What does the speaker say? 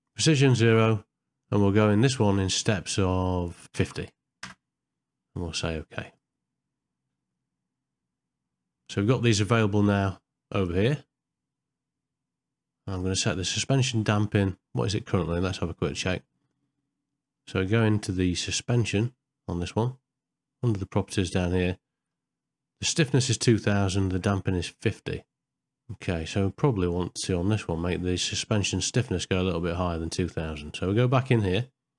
precision 0, and we'll go in this one in steps of 50. And we'll say OK. So we've got these available now over here. I'm going to set the suspension damping. What is it currently? Let's have a quick check. So go into the suspension on this one, under the properties down here. The stiffness is 2000, the damping is 50. Okay, so we probably want to, on this one, make the suspension stiffness go a little bit higher than 2000. So we'll go back in here,